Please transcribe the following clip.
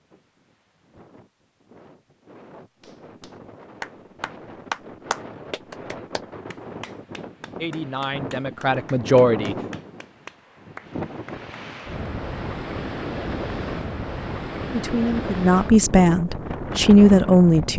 89 Democratic majority. Between them could not be spanned. She knew that only two